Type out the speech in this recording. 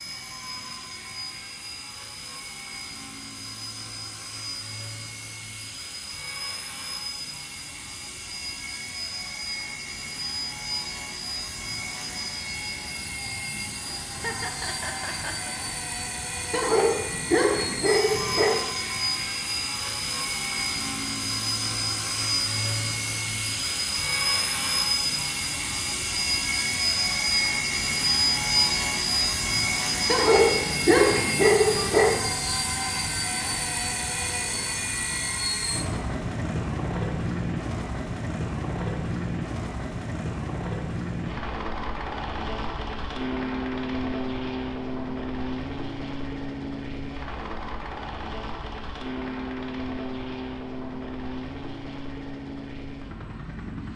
(no speech)